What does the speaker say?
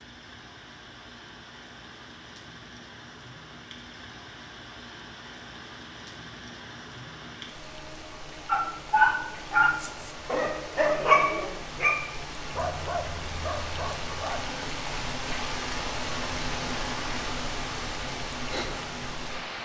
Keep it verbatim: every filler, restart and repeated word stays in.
(no speech)